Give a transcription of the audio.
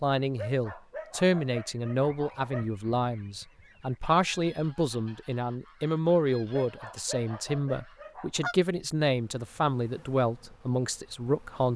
declining hill, terminating a noble avenue of limes, and partially embosomed in an immemorial wood of the same timber, which had given its name to the family that dwelt amongst its rock-haunted